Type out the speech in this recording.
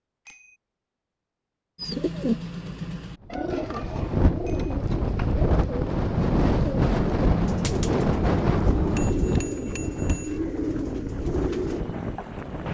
(no speech)